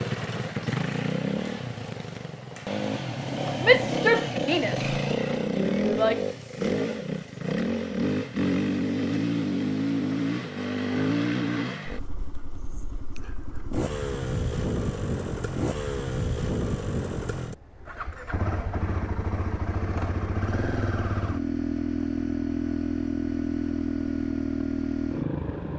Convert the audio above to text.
Mr. Penis, do you like...